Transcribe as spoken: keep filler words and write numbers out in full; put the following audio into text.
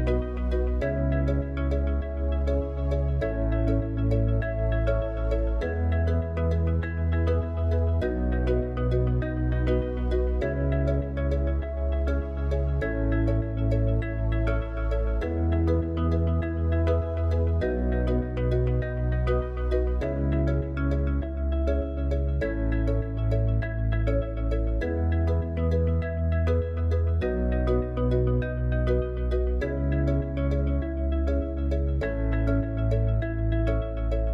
(no speech)